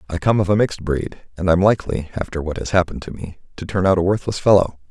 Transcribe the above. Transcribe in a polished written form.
I come of a mixed breed, and I'm likely, after what has happened to me, to turn out a worthless fellow.